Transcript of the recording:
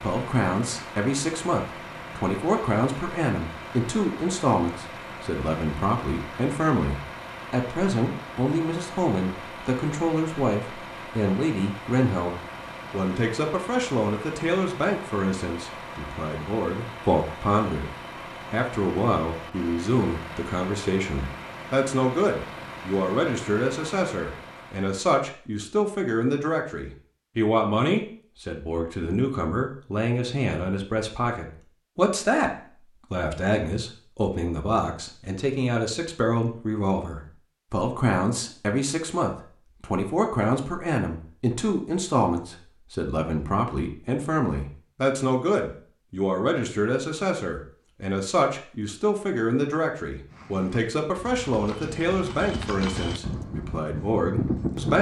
12 crowns every 6 months, 24 crowns per annum, in 2 installments, said Levin promptly and firmly. At present, only Mrs. Holman, the controller's wife, and Lady Renhill. One takes up a fresh loan at the Taylor's Bank, for instance, replied Lord. Falk pondered. After a while, he resumed the conversation. That's no good. You are registered as assessor, and as such, you still figure in the directory. You want money? Said Borg to the newcomer, laying his hand on his breast pocket. What's that? Laughed Agnes, opening the box and taking out a 6-barreled revolver. 12 crowns every 6 months, 24 crowns per annum, in 2 installments, said Levin promptly and firmly. That's no good. You are registered as assessor, and as such, you still figure in the directory. One takes up a fresh loan at the Taylor's Bank, for instance, replied Borg.